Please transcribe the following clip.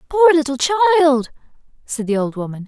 "Poor little child," said the old woman.